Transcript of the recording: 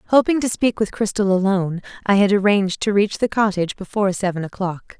Hoping to speak with Crystal alone, I had arranged to reach the cottage before 7 o'clock.